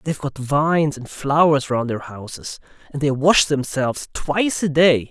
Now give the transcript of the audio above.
They've got vines and flowers around their houses, and they wash themselves twice a day.